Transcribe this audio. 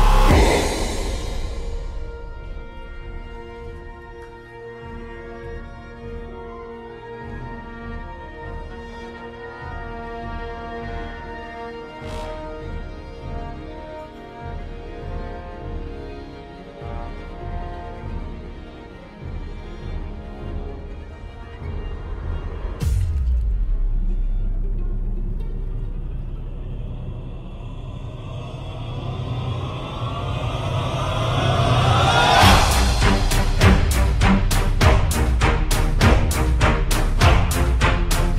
(no speech)